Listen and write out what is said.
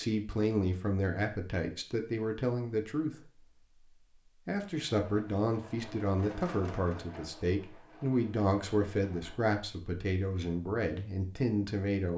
see plainly from their appetites that they were telling the truth. After supper, Don feasted on the tougher parts of the steak, and we donks were fed the scraps of potatoes and bread and tinned tomato